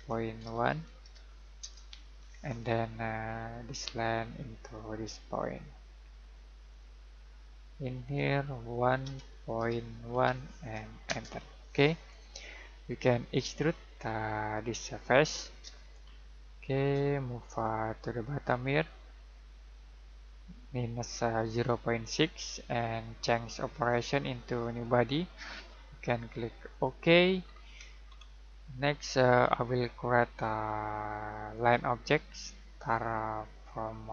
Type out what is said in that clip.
0.1, and then this line into this point. In here 1.1 and enter. Okay, we can extrude this face. Okay, move to the bottom here, minus 0.6, and change operation into new body. You can click OK. Next, I will create line objects start from